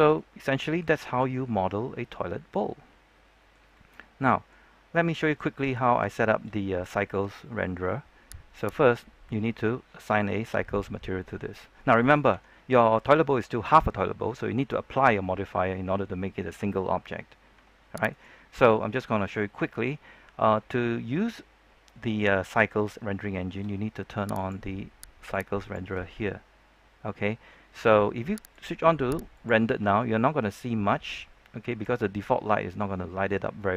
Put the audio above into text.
So essentially that's how you model a toilet bowl. Now let me show you quickly how I set up the cycles renderer. So first you need to assign a cycles material to this. Now remember, your toilet bowl is still half a toilet bowl, so you need to apply a modifier in order to make it a single object. Alright, so I'm just going to show you quickly. To use the cycles rendering engine, you need to turn on the cycles renderer here. Okay, so if you switch on to rendered now, you're not going to see much, okay, because the default light is not going to light it up very